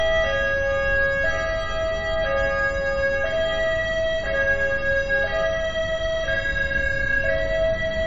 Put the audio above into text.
(no speech)